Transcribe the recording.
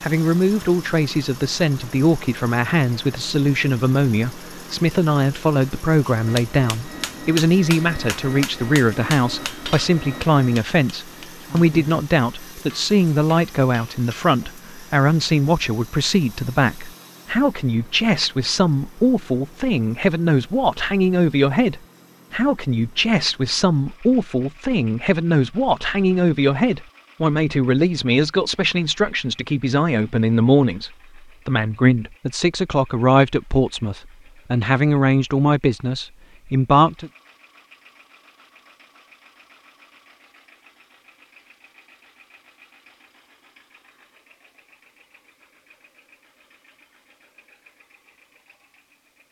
Having removed all traces of the scent of the orchid from our hands with a solution of ammonia, Smith and I had followed the programme laid down. It was an easy matter to reach the rear of the house by simply climbing a fence, and we did not doubt that seeing the light go out in the front, our unseen watcher would proceed to the back. How can you jest with some awful thing, heaven knows what, hanging over your head? How can you jest with some awful thing, heaven knows what, hanging over your head? My mate who relieves me has got special instructions to keep his eye open in the mornings. The man grinned. At 6 o'clock arrived at Portsmouth, and having arranged all my business, embarked at